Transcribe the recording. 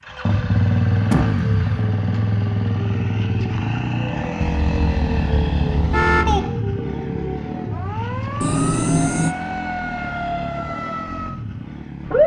(no speech)